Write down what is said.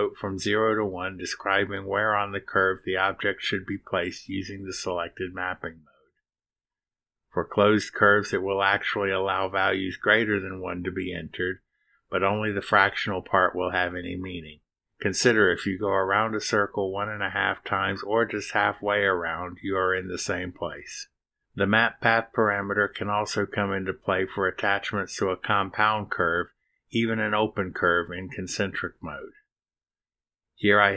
from 0 to 1 describing where on the curve the object should be placed using the selected mapping mode. For closed curves, it will actually allow values greater than 1 to be entered, but only the fractional part will have any meaning. Consider if you go around a circle 1.5 times or just halfway around, you are in the same place. The map path parameter can also come into play for attachments to a compound curve, even an open curve in concentric mode. Here I